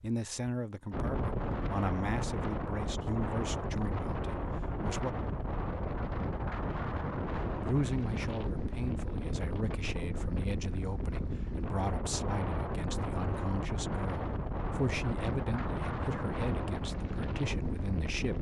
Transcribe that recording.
In the center of the compartment, on a massively braced universal joint mounting, was what... bruising my shoulder painfully as I ricocheted from the edge of the opening and brought up sliding against the unconscious girl, for she evidently had hit her head against the partition within the ship